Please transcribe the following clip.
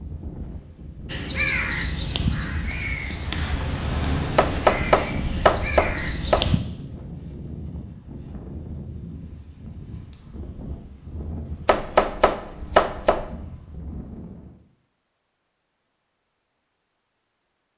(no speech)